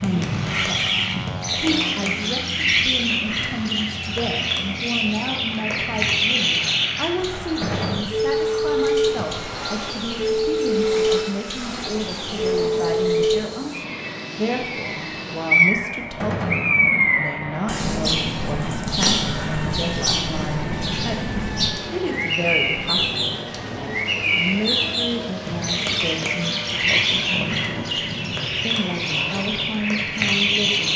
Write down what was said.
He has lectured in attendance today, and who are now in my private room. I will see them and satisfy myself as to the expediency of making the order for their residing with their uncle. Therefore, while Mr. Tulkinghorn may not know what is passing in the Dedlock line of succession, it is very possible that he may. Mercury at last said to Mr. Tulkinghorn, in like an elephantine listen